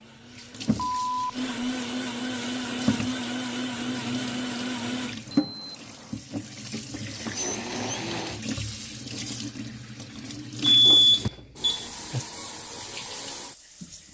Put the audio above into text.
(no speech)